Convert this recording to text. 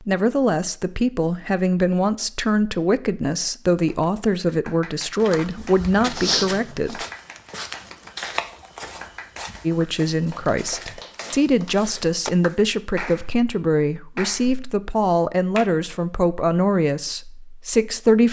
Nevertheless, the people, having been once turned to wickedness, though the authors of it were destroyed, would not be corrected, which is in Christ. Seated Justice in the bishopric of Canterbury received the pall and letters from Pope Honorius, 635